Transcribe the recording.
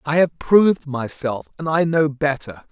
I have proved myself, and I know better.